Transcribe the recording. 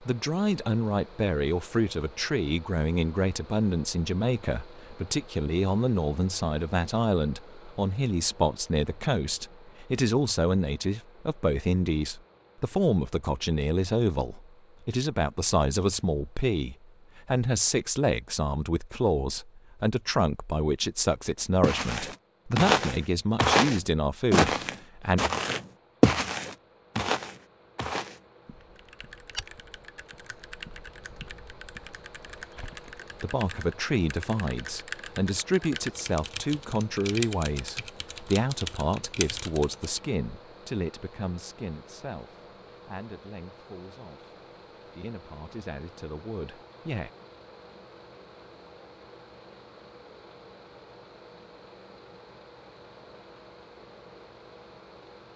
The dried unripe berry or fruit of a tree growing in great abundance in Jamaica, particularly on the northern side of that island, on hilly spots near the coast. It is also a native of both Indies. The form of the cochineal is oval. It is about the size of a small pea, and has 6 legs armed with claws, and a trunk by which it sucks its nourishment. The nutmeg is much used in our food, and the bark of a tree divides and distributes itself 2 contrary ways. The outer part gives towards the skin till it becomes skin itself, and at length falls off. The inner part is added to the wood.